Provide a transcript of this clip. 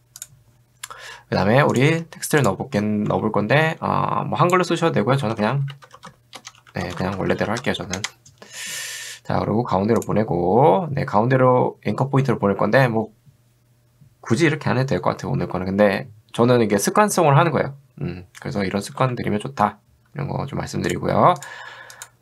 그 다음에 우리 텍스트를 넣어볼 건데, 뭐 한글로 쓰셔도 되고요. 저는 그냥 원래대로 할게요, 저는. 자, 그리고 가운데로 보내고, 가운데로 앵커 포인트를 보낼 건데, 뭐, 굳이 이렇게 안 해도 될 것 같아요, 오늘 거는. 근데 저는 이게 습관성을 하는 거예요. 그래서 이런 습관 들이면 좋다. 이런 거 좀 말씀드리고요.